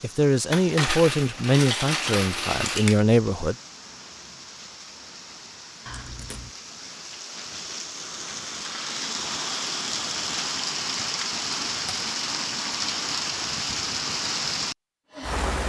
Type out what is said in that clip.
If there is any important manufacturing plant in your neighborhood,